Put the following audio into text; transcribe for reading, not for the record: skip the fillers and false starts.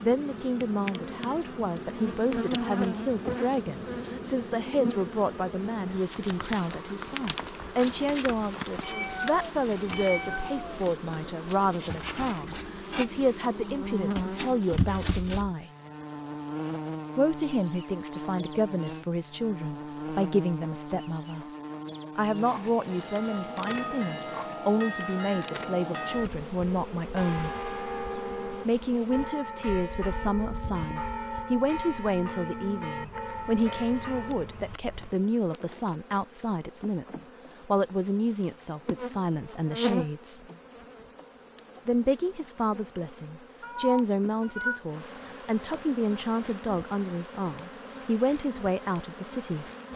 Then the King demanded how it was that he boasted of having killed the Dragon, since the heads were brought by the man who was sitting crowned at his side. And Cienzo answered, "That fellow deserves a pasteboard mitre rather than a crown, since he has had the impudence to tell you a bouncing lie." Woe to him who thinks to find a governess for his children by giving them a stepmother. I have not brought you so many fine things, only to be made the slave of children who are not my own. Making a winter of tears with a summer of sighs, he went his way until the evening, when he came to a wood that kept the Mule of the Sun outside its limits, while it was amusing itself with silence and the shades. Then, begging his father's blessing, Cienzo mounted his horse, and tucking the enchanted dog under his arm, he went his way out of the city.